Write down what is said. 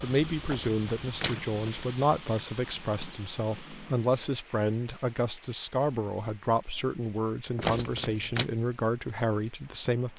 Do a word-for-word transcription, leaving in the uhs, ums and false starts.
It may be presumed that Mister Jones would not thus have expressed himself, unless his friend Augustus Scarborough had dropped certain words in conversation in regard to Harry to the same effect.